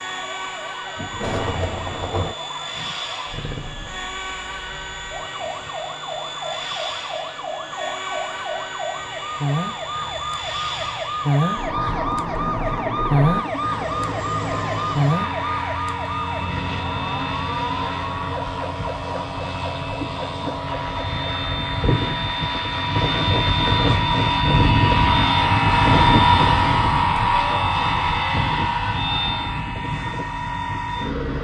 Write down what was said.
(no speech)